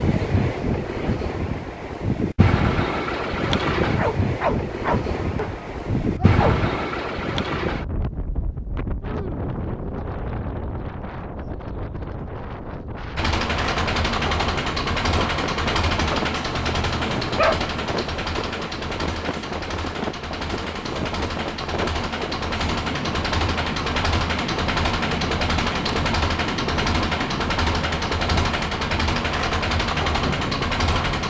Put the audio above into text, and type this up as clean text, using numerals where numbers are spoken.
(no speech)